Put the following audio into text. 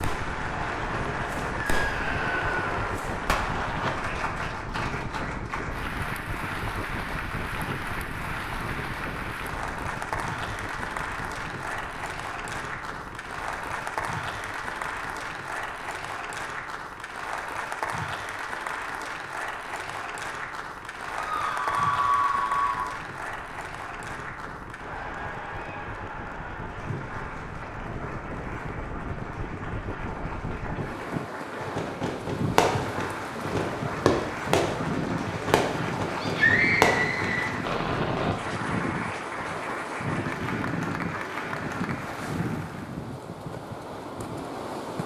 (no speech)